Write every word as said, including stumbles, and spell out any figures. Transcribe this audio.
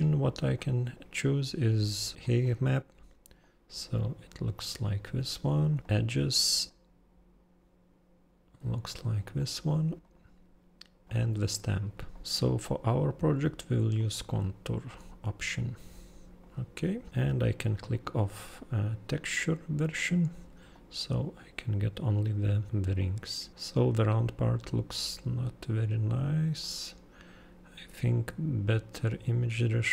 What I can choose is Hey map. So it looks like this one. Edges looks like this one. And the stamp. So for our project we will use contour option. Okay, and I can click off uh, texture version. So I can get only the, the rings. So the round part looks not very nice. I think better image